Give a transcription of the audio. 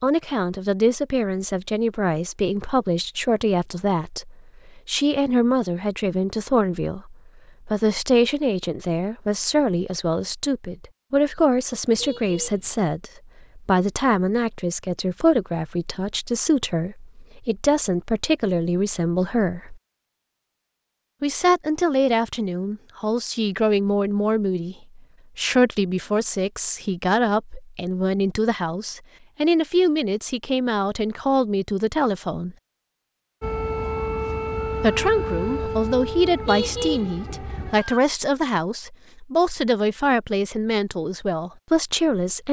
on account of the disappearance of Jenny Brice being published shortly after that. She and her mother had driven to Thornville, but the station agent there was surly as well as stupid. But of course, as Mr. Graves had said, by the time an actress gets her photograph retouched to suit her, it doesn't particularly resemble her. We sat until late afternoon, Halsey growing more and more moody. Shortly before 6, he got up and went into the house, and in a few minutes he came out and called me to the telephone. The trunk room, although heated by steam heat, like the rest of the house, boasted of a fireplace and mantel as well. It was cheerless